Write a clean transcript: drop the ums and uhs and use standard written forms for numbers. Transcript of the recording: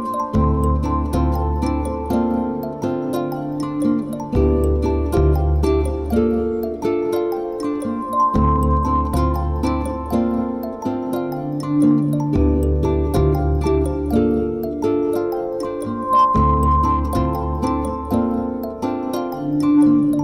(no speech)